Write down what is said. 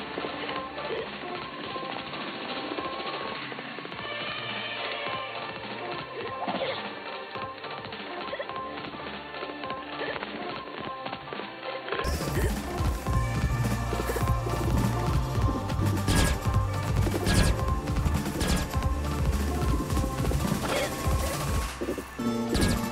(no speech)